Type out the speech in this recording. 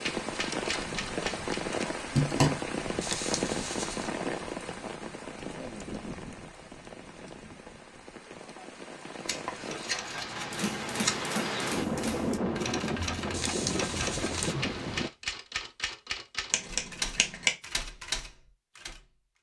(no speech)